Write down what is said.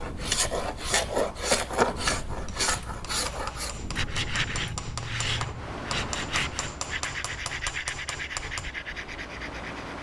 (no speech)